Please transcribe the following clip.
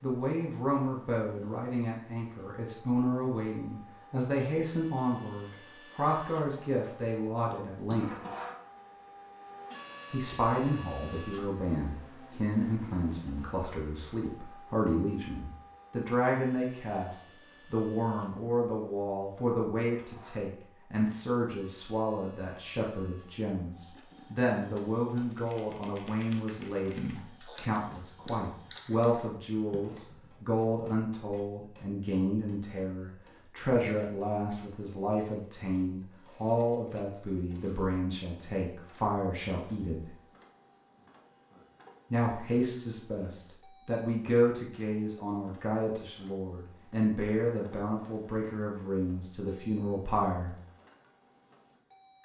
The wave roamer bode riding at anchor its owner awaiting. As they hasten onward, Hrothgar's gift they lauded at length. He spied in hall the hero band, kin and clansmen clustered asleep, hardy liegemen. The dragon they cast, the worm o'er the wall for the wave to take, and surges swallowed that shepherd of gems. Then the woven gold on a wain was laden, countless quite, wealth of jewels, gold untold, and gained in terror, treasure at last with his life obtained. All of that booty the brand shall take, fire shall eat it. Now haste is best, that we go to gaze on our Geatish lord, and bear the bountiful breaker of rings to the funeral pyre.